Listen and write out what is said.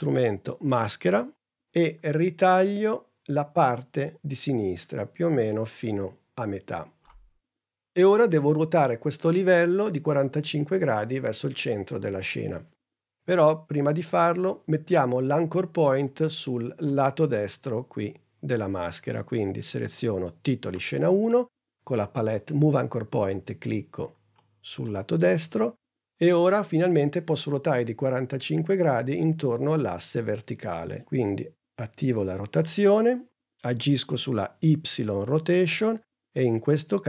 strumento maschera e ritaglio la parte di sinistra più o meno fino a metà. E ora devo ruotare questo livello di 45 gradi verso il centro della scena. Però prima di farlo mettiamo l'anchor point sul lato destro qui della maschera, quindi seleziono titoli scena 1, con la palette Move Anchor Point clicco sul lato destro e ora finalmente posso ruotare di 45 gradi intorno all'asse verticale. Quindi attivo la rotazione, agisco sulla Y rotation e in questo